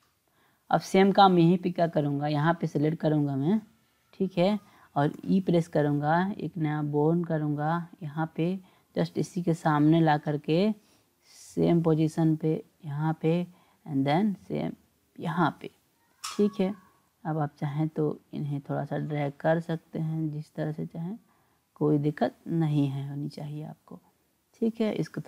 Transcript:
अब सेम काम यहीं पे क्या करूँगा, यहाँ पे सेलेक्ट करूँगा मैं, ठीक है, और ई प्रेस करूँगा, एक नया बॉन्ड करूँगा, यहाँ पे जस्ट इसी के सामने ला करके सेम पोजीशन पे यहाँ पे एंड देन सेम यहाँ पे, ठीक है। अब आप चाहें तो इन्हें थोड़ा सा ड्रैग कर सकते हैं जिस तरह से चाहें, कोई दिक्कत नहीं है होनी चाहिए आपको, ठीक है। इसको